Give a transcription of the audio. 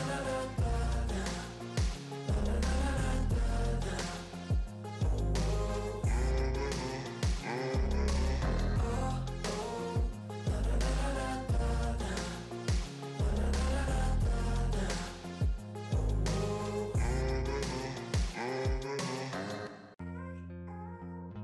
(no speech)